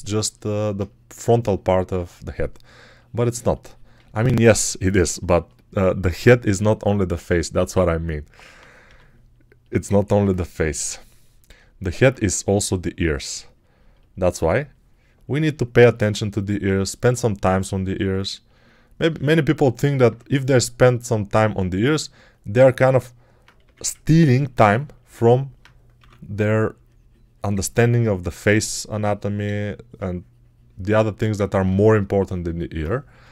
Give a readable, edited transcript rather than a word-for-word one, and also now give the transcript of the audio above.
just the frontal part of the head. But it's not. I mean, yes, it is, but the head is not only the face. That's what I mean. It's not only the face. The head is also the ears. That's why we need to pay attention to the ears, spend some time on the ears. Maybe many people think that if they spend some time on the ears, they are kind of stealing time from their understanding of the face anatomy and the other things that are more important than the ear.